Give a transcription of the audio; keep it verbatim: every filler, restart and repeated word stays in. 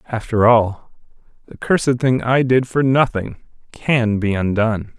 After all, the cursed thing I did for nothing can be undone.